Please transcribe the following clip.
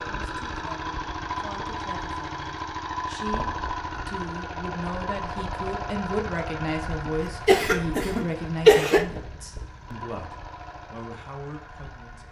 She, too, would know that he could and would recognize her voice, so he could recognize her influence. Blood. Our pregnant